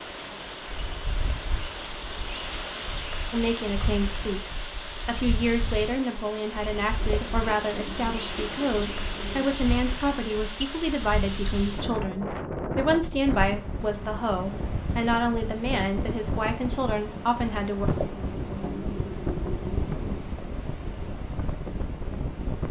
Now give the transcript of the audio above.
making a clean sweep. A few years later, Napoleon had enacted, or rather established, a code by which a man's property was equally divided between his children. Their one standby was the hoe, and not only the man, but his wife and children often had to work.